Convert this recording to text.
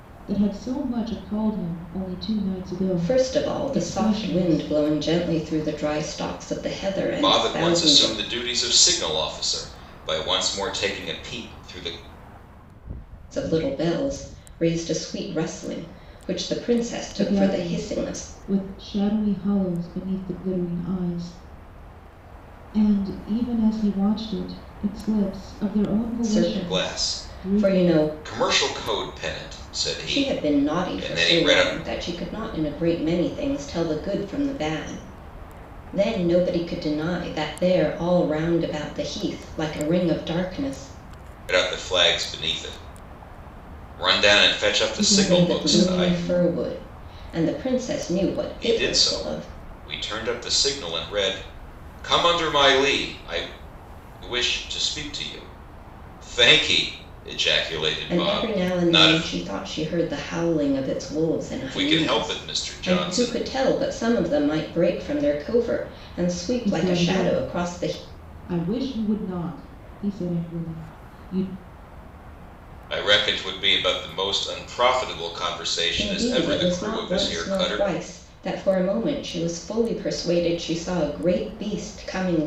that had so much appalled him only 2 nights ago. First of all, the soft wind blowing gently through the dry stalks of the heather and Moffat once assumed the duties of signal officer by once more taking a peep through the of little bells raised a sweet rustling, which the princess took for the hissingness, with shadowy hollows beneath the glittering eyes. And even as he watched it, its lips, of their own volition, glass. For you know, commercial code pennant, said he. She had been naughty for so long that she could not in a great many things tell the good from the bad. Then nobody could deny that there, all round about the heath, like a ring of darkness, read out the flags beneath it. Run down and fetch up the signal books, said I. Fir wood, and the princess knew what it was full of. We turned up the signal and read, "Come under my lee. I wish to speak to you." "Thankee," ejaculated Bob. And every now and then she thought she heard the howling of its wolves and hyenas. "We can help it, Mr. Johnson." And who could tell but some of them might break from their covert and sweep like a shadow across the... "I wish you would not," he said angrily. I reckon it would be about the most unprofitable conversation as ever the crew of this here cutter. That for a moment she was fully persuaded she saw a great beast coming